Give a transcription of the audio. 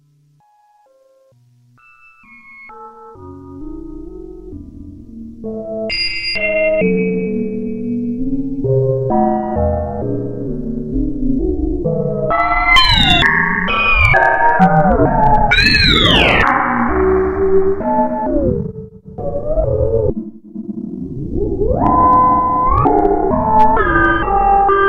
(no speech)